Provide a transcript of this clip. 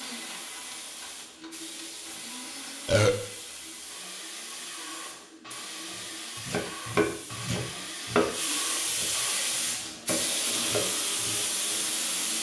(no speech)